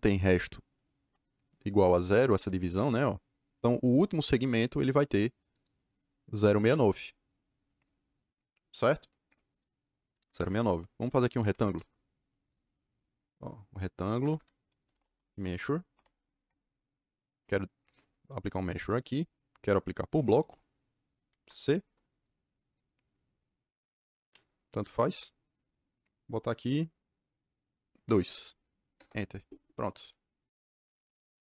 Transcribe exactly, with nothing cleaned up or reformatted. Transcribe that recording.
tem resto igual a zero, essa divisão, né? Ó. Então, o último segmento ele vai ter zero vírgula sessenta e nove. Certo? zero vírgula sessenta e nove. Vamos fazer aqui um retângulo. Ó, um retângulo. Measure. Quero aplicar um measure aqui. Quero aplicar por bloco. C. Tanto faz. Vou botar aqui dois. Enter. Pronto.